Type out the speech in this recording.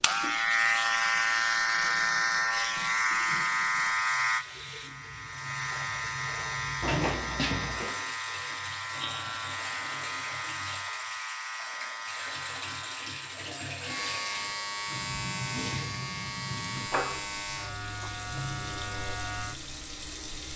(no speech)